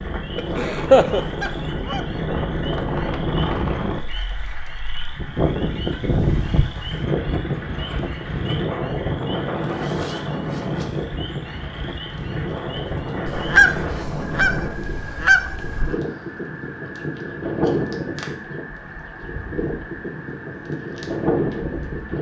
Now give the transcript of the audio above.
(no speech)